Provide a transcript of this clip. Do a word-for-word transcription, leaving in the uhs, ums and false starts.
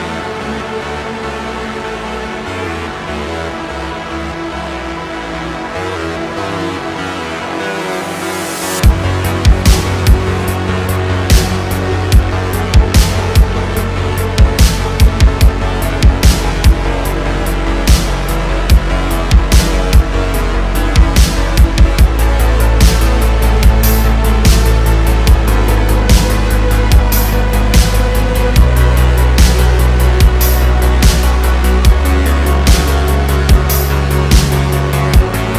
(no speech)